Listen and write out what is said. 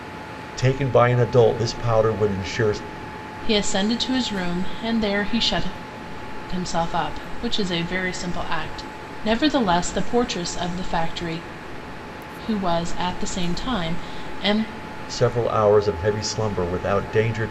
Taken by an adult, this powder would ensure... He ascended to his room, and there he shut himself up, which is a very simple act. Nevertheless, the portress of the factory, who was at the same time, and several hours of heavy slumber without danger